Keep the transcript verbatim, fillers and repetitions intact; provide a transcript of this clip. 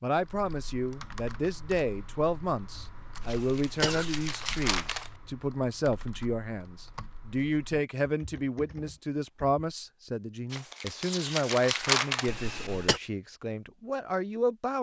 But I promise you that this day, twelve months, I will return under these trees to put myself into your hands." "Do you take heaven to be witness to this promise?" said the genie. As soon as my wife heard me give this order, she exclaimed, "What are you about?